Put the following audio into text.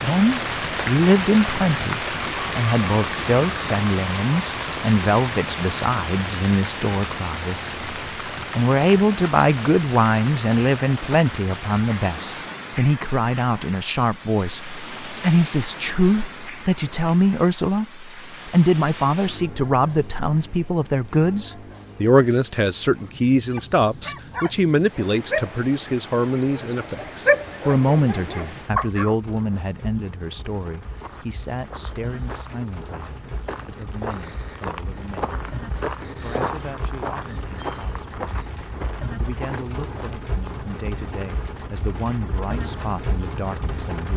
Then he lived in plenty, and had both silks and linens and velvets besides in the store closets, and were able to buy good wines and live in plenty upon the best. Then he cried out in a sharp voice, "And is this truth that you tell me, Ursula? And did my father seek to rob the townspeople of their goods?" The organist has certain keys and stops which he manipulates to produce his harmonies and effects. For a moment or two, after the old woman had ended her story, he sat staring silently at the book of menu from the little maid. For after that she often came about his prison. He began to look for her from day to day as the one bright spot in the darkness and